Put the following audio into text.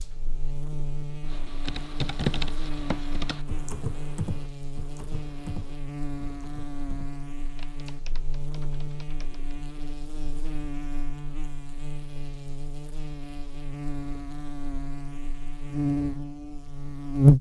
(no speech)